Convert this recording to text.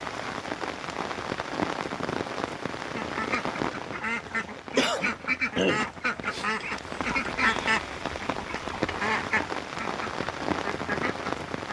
(no speech)